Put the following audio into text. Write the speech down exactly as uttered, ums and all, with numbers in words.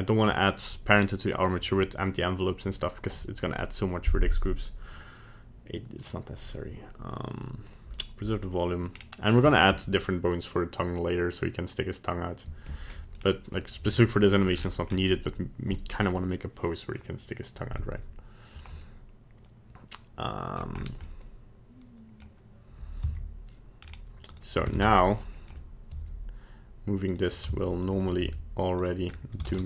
I don't want to add parented to the armature with empty envelopes and stuff because it's going to add so much vertex groups. It, it's not necessary. Um, preserve the volume. And we're going to add different bones for the tongue later so he can stick his tongue out. But like specific for this animation, it's not needed, but we kind of want to make a pose where he can stick his tongue out, right? Um, so now, moving this will normally already do